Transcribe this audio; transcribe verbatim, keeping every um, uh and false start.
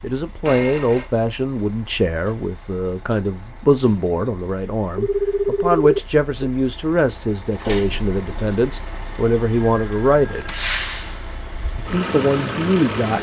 It is a plain, old-fashioned wooden chair with a kind of bosom board on the right arm, upon which Jefferson used to rest his Declaration of Independence whenever he wanted to write it. I think the one he really got